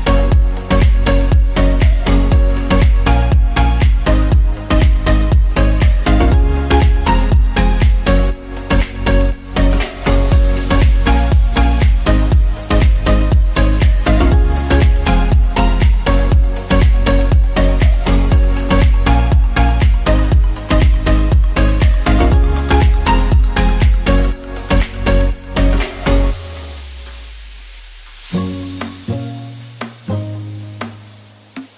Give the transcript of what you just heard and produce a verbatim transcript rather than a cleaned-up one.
(no speech)